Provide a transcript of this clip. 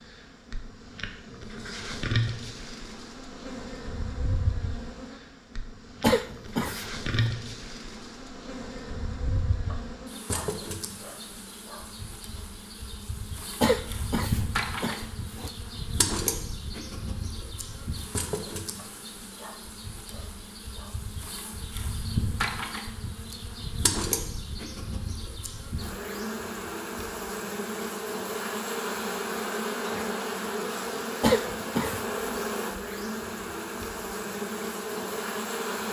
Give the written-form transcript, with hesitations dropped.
(no speech)